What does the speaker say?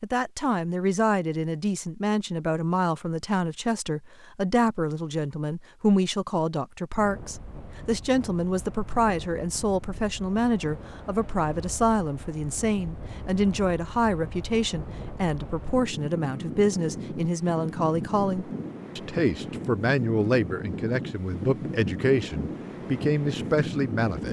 At that time there resided in a decent mansion about a mile from the town of Chester a dapper little gentleman whom we shall call Dr. Parkes. This gentleman was the proprietor and sole professional manager of a private asylum for the insane, and enjoyed a high reputation and a proportionate amount of business in his melancholy calling. His taste for manual labor in connection with book education became especially manifest.